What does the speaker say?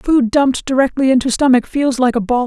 Food dumped directly into stomach feels like a ball.